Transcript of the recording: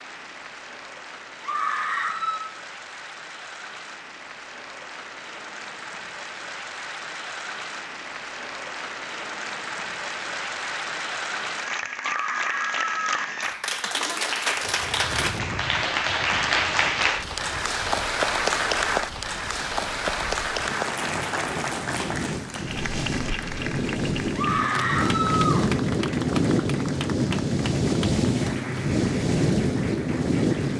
(no speech)